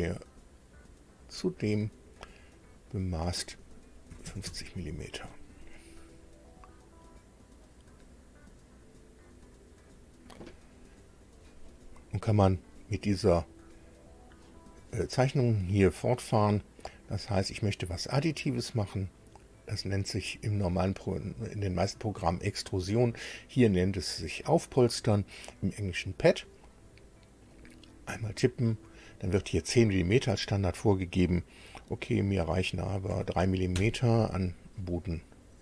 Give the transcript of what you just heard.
Ja. Zudem bemaßt 50 mm. Und kann man mit dieser Zeichnung hier fortfahren. Das heißt, ich möchte was Additives machen. Das nennt sich in den meisten Programmen Extrusion. Hier nennt es sich Aufpolstern, im Englischen Pad. Einmal tippen, dann wird hier 10 mm als Standard vorgegeben. Okay, mir reichen aber 3 mm an Boden